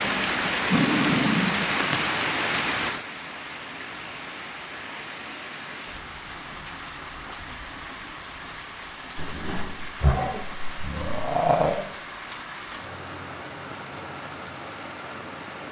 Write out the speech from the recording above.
(no speech)